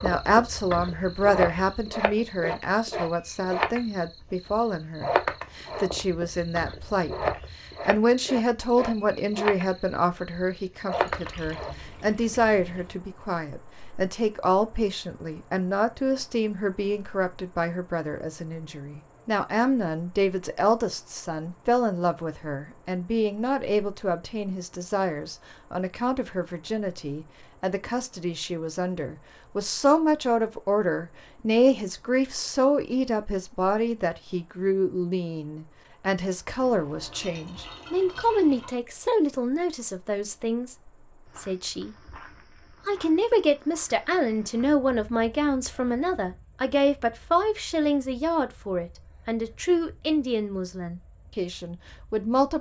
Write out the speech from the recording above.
Now Absalom, her brother, happened to meet her and asked her what sad thing had befallen her, that she was in that plight. And when she had told him what injury had been offered her, he comforted her, and desired her to be quiet, and take all patiently, and not to esteem her being corrupted by her brother as an injury. Now Amnon, David's eldest son, fell in love with her, and being not able to obtain his desires on account of her virginity and the custody she was under, was so much out of order, nay, his grief so eat up his body that he grew lean, and his color was changed. Men commonly take so little notice of those things, said she. I can never get Mr. Allen to know one of my gowns from another. I gave but 5 shillings a yard for it, and a true Indian muslin would multiply